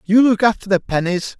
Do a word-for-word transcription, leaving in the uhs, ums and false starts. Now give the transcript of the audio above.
You look after the pennies.